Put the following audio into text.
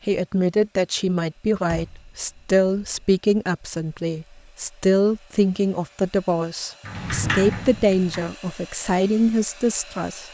He admitted that she might be right, still speaking absently, still thinking of the divorce. Escape the danger of exciting his distrust.